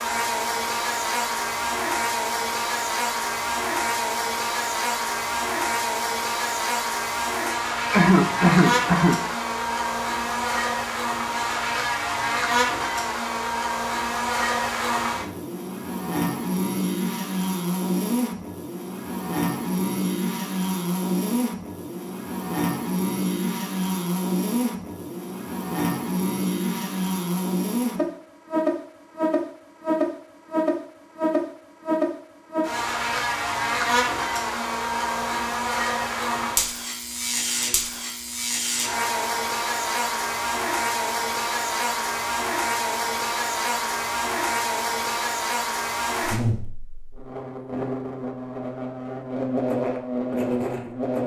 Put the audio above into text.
(no speech)